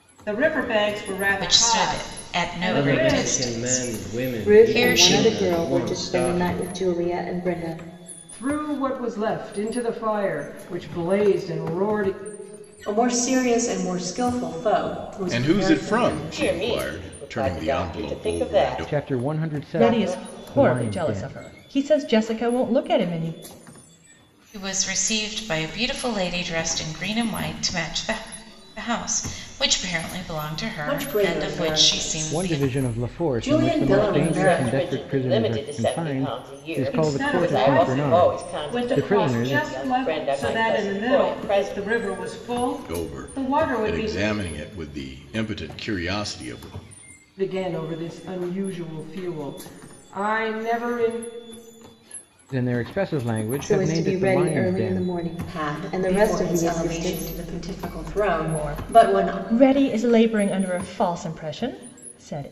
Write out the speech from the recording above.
The riverbanks were rather which stood at no great distance. Ruth and one other girl were to spend the night with Juliet and Brenda. Threw what was left into the fire, which blazed and roared. A more serious and more skillful foe. And who's it from? She inquired, turning the envelope over. Chapter 107. Daddy is horribly jealous of her. He says Jessica won't look at him anymore. He was received by a beautiful lady dressed in green and white to match the house, which apparently belonged to her, and of which she seemed one division of La Force, in which the most dangerous and desperate prisoners are confined, is called the Court of St. Bernard. The prisoners, just left so that in the middle, if the river was full, the water would be... examining it with the impotent curiosity of them. Again over this unusual fuel. I never in their expressive language, so as to be ready early in the morning, and the rest of the elevation to the pontifical throne. But when Reddy is laboring under a false impression, said